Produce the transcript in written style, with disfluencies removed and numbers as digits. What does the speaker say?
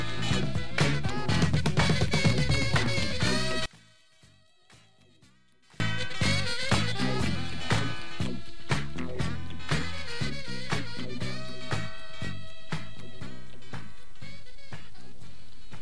(no speech)